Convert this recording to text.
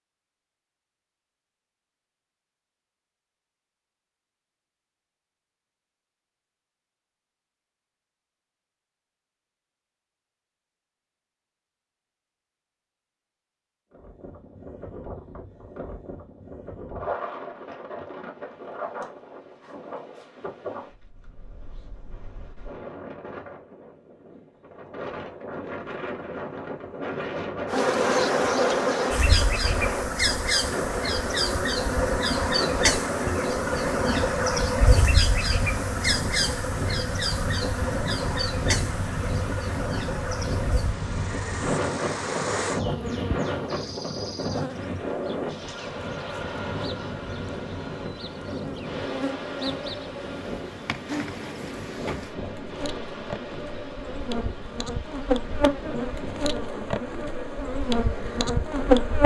(no speech)